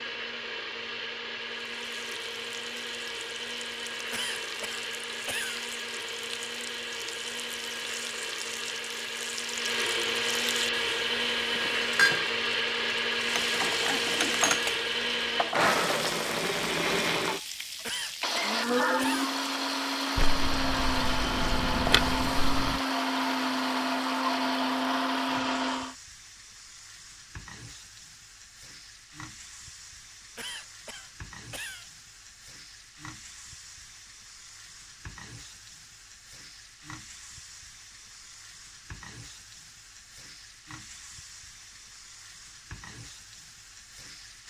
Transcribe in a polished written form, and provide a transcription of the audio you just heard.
(no speech)